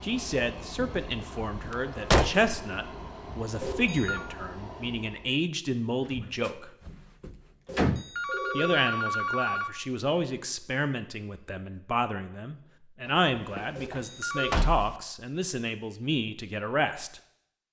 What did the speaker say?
She said the serpent informed her that chestnut was a figurative term, meaning an aged and moldy joke. The other animals are glad, for she was always experimenting with them and bothering them, and I am glad because the snake talks, and this enables me to get a rest.